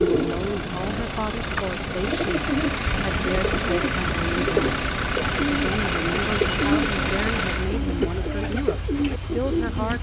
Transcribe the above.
Knowing all her father's faults they should have dared to kiss that lonely brow. Again the remembrance of how he very had made him one of her heroes filled her heart